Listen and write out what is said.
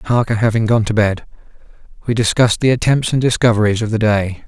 Harker having gone to bed, we discussed the attempts and discoveries of the day.